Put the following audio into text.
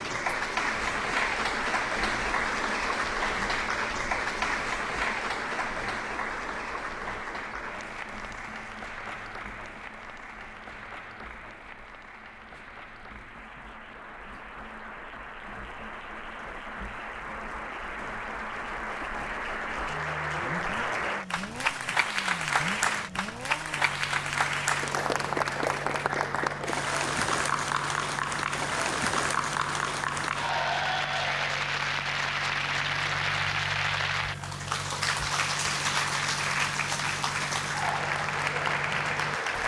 (no speech)